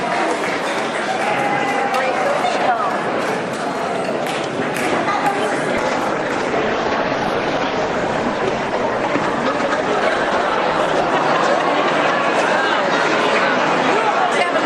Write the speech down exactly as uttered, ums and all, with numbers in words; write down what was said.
(no speech)